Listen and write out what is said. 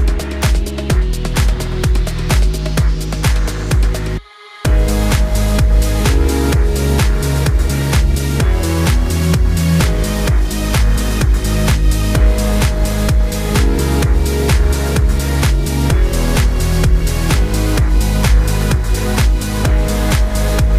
(no speech)